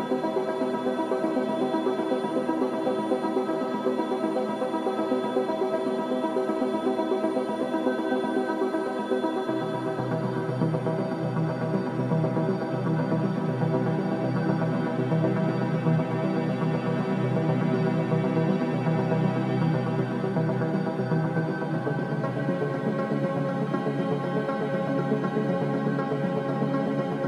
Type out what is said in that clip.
(no speech)